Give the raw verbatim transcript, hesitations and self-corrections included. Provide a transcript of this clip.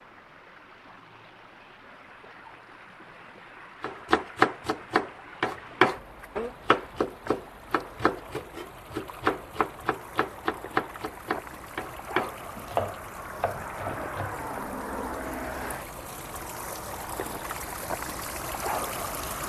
(no speech)